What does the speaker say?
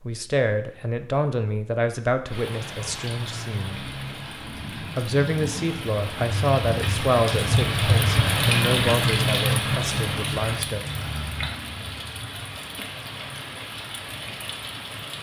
We stared, and it dawned on me that I was about to witness a strange scene. Observing the seafloor, I saw that it swelled at certain points, and no boulders that were encrusted with limestone.